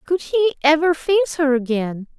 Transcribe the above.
Could he ever face her again?